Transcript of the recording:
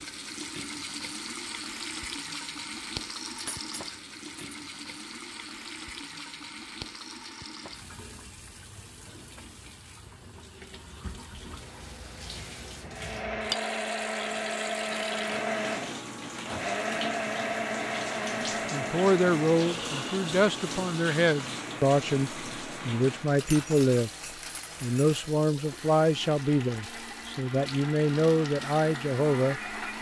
Pour their roads and threw dust upon their heads. Caution in which my people live, and no swarms of flies shall be there, so that you may know that I, Jehovah,